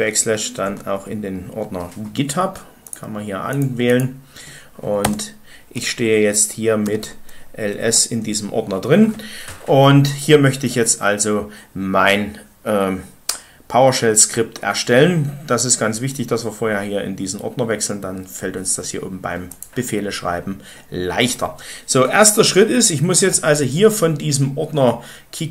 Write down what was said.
Backslash dann auch in den Ordner GitHub. Kann man hier anwählen. Und ich stehe jetzt hier mit ls in diesem Ordner drin. Und hier möchte ich jetzt also mein PowerShell-Skript erstellen. Das ist ganz wichtig, dass wir vorher hier in diesen Ordner wechseln, dann fällt uns das hier oben beim Befehle schreiben leichter. So, erster Schritt ist, ich muss jetzt also hier von diesem Ordner